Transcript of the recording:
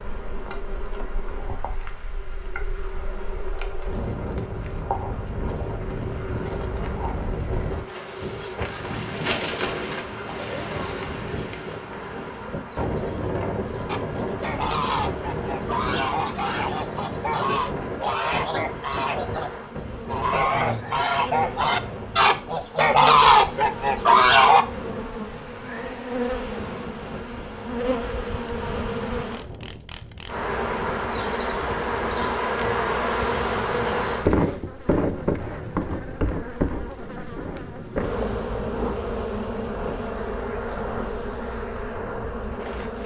(no speech)